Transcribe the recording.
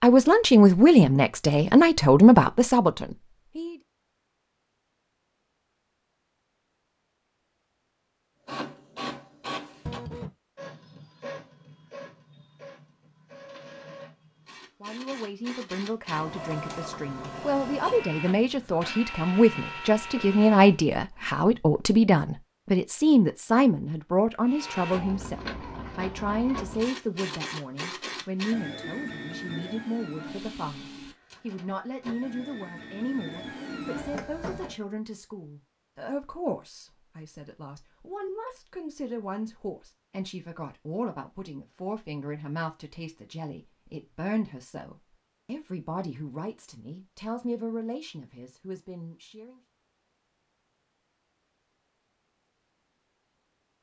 I was lunching with William next day, and I told him about the subaltern. While you were waiting for Brindle Cow to drink at the stream. Well, the other day the Major thought he'd come with me, just to give me an idea how it ought to be done. But it seemed that Simon had brought on his trouble himself by trying to save the wood that morning when Nina told him she needed more wood for the fire. He would not let Nina do the work any more, but sent both of the children to school. Of course, I said at last, one must consider one's horse. And she forgot all about putting the forefinger in her mouth to taste the jelly. It burned her so. Everybody who writes to me tells me of a relation of his who has been shearing...